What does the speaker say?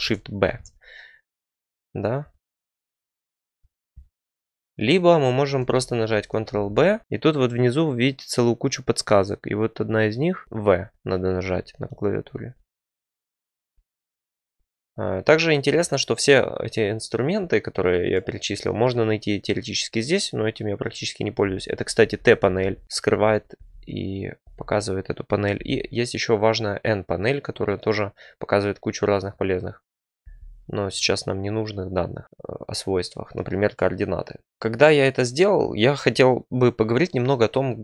Shift-B. Да? Либо мы можем просто нажать Ctrl-B, и тут вот внизу вы видите целую кучу подсказок. И вот одна из них V надо нажать на клавиатуре. Также интересно, что все эти инструменты, которые я перечислил, можно найти теоретически здесь, но этим я практически не пользуюсь. Это, кстати, T-панель скрывает и показывает эту панель. И есть еще важная N-панель, которая тоже показывает кучу разных полезных, но сейчас нам не нужных данных о свойствах, например, координаты. Когда я это сделал, я хотел бы поговорить немного о том,